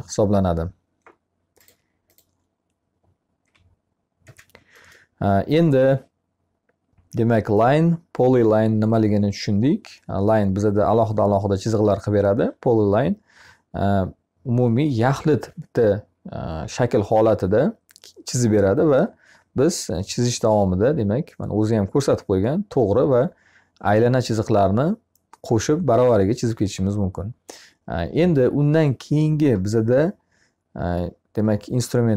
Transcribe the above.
hisoblanadi. Endi demak line, polyline nimaligini tushundik. Line bizda alohida chiziqlar qilib beradi. Polyline umumiy yaxlit bitta shakl holatida chizib beradi va biz chizish davomida demak mana o'zi ham ko'rsatib qo'ygan to'g'ri va aylana chiziqlarni qo'shib baravariga chizib ketishimiz mumkin. Endi undan keyingi bizda demak instrument